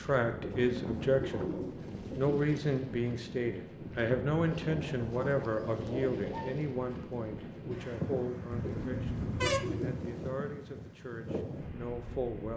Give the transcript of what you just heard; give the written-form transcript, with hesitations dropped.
tract is objectionable. No reason being stated. I have no intention whatever of yielding any one point which I hold on conviction, and that the authorities of the Church know full well.